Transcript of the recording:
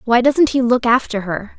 Why doesn't he look after her?